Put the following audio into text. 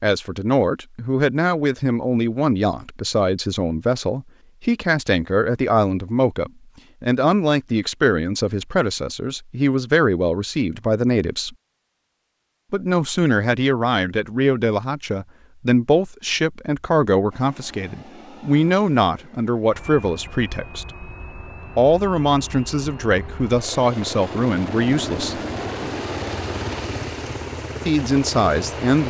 As for de Noort, who had now with him only one yacht besides his own vessel, he cast anchor at the island of Mocha, and unlike the experience of his predecessors, he was very well received by the natives. But no sooner had he arrived at Rio de la Hacha than both ship and cargo were confiscated, we know not under what frivolous pretext. All the remonstrances of Drake, who thus saw himself ruined, were useless. Feeds in size and